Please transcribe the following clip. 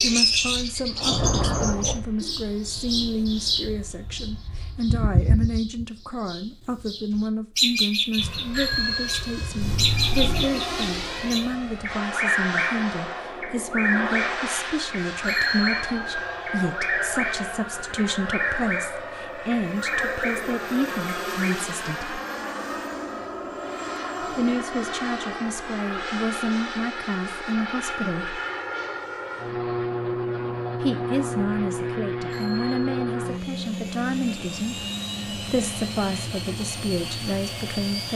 You must find some other explanation for Miss Gray's seemingly mysterious action, and I am an agent of crime other than one of England's most reputable statesmen. It is very frank, and among the devices on the handle is one that especially attracted my attention. Yet such a substitution took place, and took place that evening, I insisted. The nurse who was in charge of Miss Gray was in my class in the hospital. He is known as a collector, and when a man has a passion for diamond getting, this sufficed for the dispute raised between the